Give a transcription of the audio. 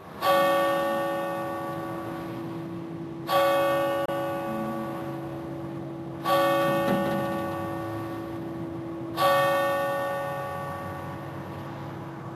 (no speech)